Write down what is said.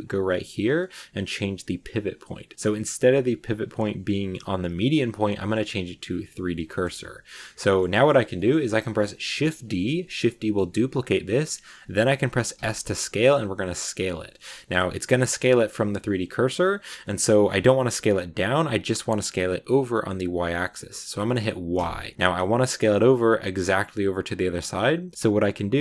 go right here and change the pivot point. So instead of the pivot point being on the median point, I'm going to change it to 3D cursor. So now what I can do is I can press Shift D will duplicate this, then I can press S to scale, and we're going to scale it. Now it's going to scale it from the 3D cursor, and so I don't want to scale it down, I just want to scale it over on the Y axis. So I'm going to hit Y. Now I want to scale it over exactly over to the other side. So what I can do